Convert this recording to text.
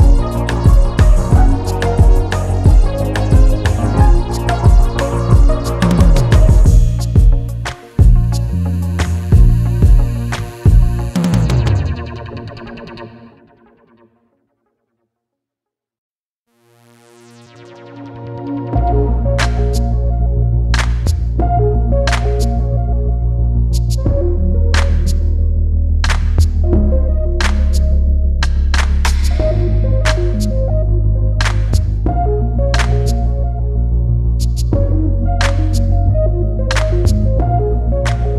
(no speech)